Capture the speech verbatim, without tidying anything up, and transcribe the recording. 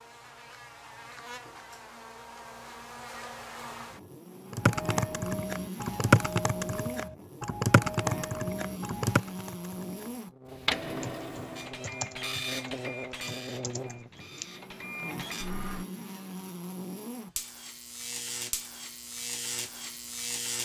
(no speech)